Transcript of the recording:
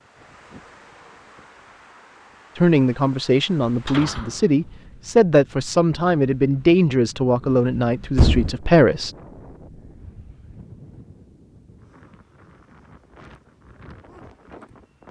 Turning the conversation on the police of the city, said that for some time it had been dangerous to walk alone at night through the streets of Paris.